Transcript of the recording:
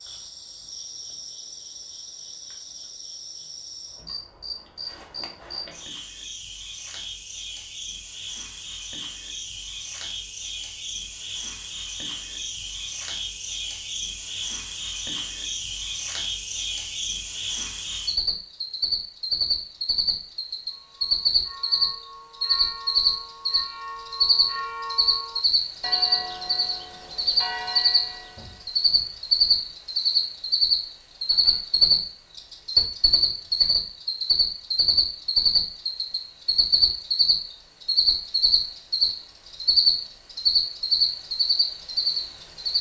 (no speech)